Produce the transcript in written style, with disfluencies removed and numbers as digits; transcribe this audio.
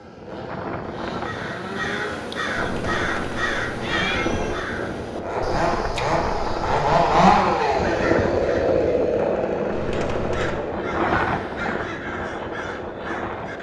(no speech)